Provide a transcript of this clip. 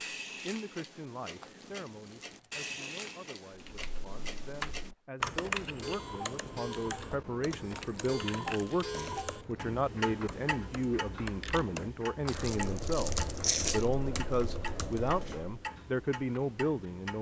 In the Christian life, ceremonies are to be no otherwise looked upon than as builders and workmen look upon those preparations for building or working, which are not made with any view of being permanent or anything in themselves, but only because without them there could be no building and no